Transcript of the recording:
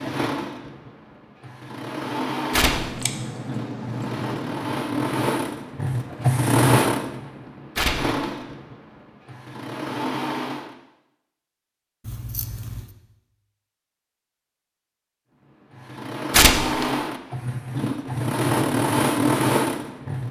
(no speech)